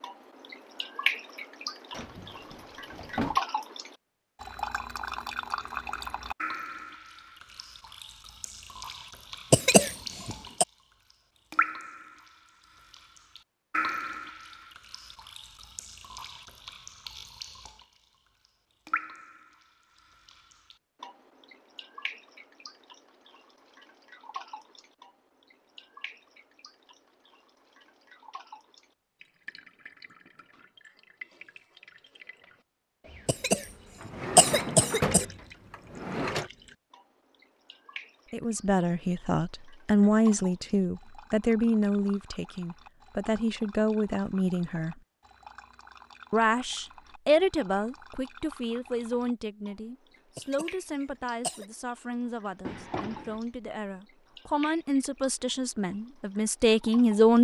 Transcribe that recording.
It was better, he thought, and wisely too, that there be no leave-taking, but that he should go without meeting her. Rash, irritable, quick to feel for his own dignity, slow to sympathize with the sufferings of others, and prone to the error, common in superstitious men, of mistaking his own